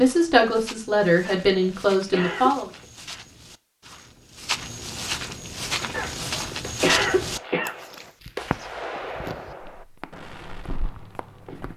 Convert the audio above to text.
Mrs. Douglas's letter had been enclosed in the following.